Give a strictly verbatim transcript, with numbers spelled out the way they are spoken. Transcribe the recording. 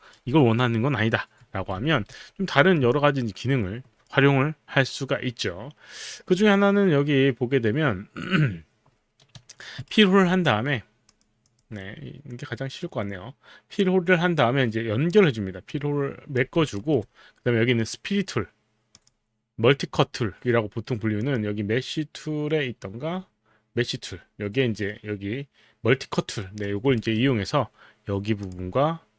이걸 원하는 건 아니다 라고 하면 좀 다른 여러 가지 기능을 활용을 할 수가 있죠. 그 중에 하나는 여기 보게 되면 필호를 한 다음에 네, 이게 가장 쉬울 것 같네요. 필호를 한 다음에 이제 연결해 줍니다. 필호를 메꿔주고 그 다음에 여기는 스피릿 툴, 멀티컷 툴이라고 보통 불리는 여기 메쉬 툴에 있던가 메쉬 툴 여기에 이제 여기 멀티컷 툴 네, 요걸 이제 이용해서 여기 부분과